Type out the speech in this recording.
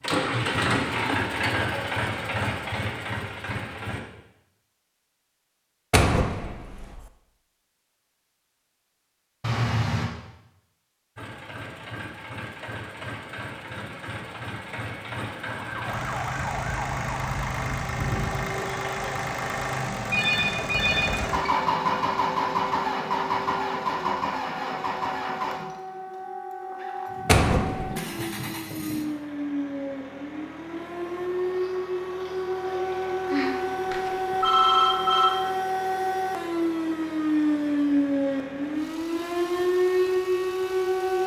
(no speech)